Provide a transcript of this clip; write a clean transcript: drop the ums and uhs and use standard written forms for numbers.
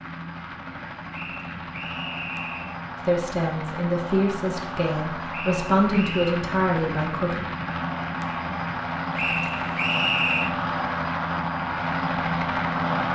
their stems in the fiercest gale, responding to it entirely by cooking.